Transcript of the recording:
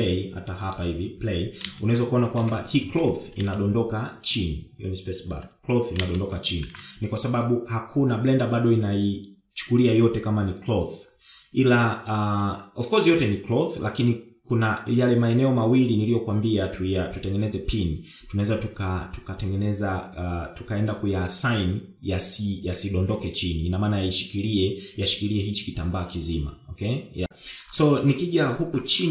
play, hata hapa hivi play, unaweza kuona kwamba hii cloth inadondoka chini. Hiyo ni space bar. Cloth inadondoka chini. Ni kwa sababu hakuna Blender bado inaichukulia yote kama ni cloth. Ila of course yote ni cloth, lakini kuna yale maeneo mawili niliyokuambia tutengeneze pin. Tunaweza tukatengeneza tukaenda kuyaassign yasidondoke chini. Ina maana yashikilie hichi kitambaa kizima. Okay? Yeah. So nikija huku chini